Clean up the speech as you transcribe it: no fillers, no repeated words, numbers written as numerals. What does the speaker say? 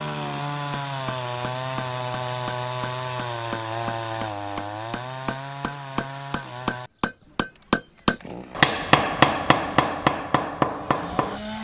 (no speech)